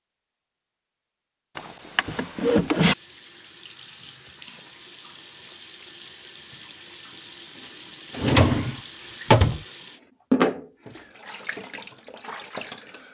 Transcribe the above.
(no speech)